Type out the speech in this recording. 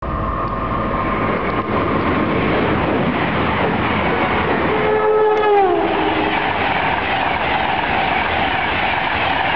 (no speech)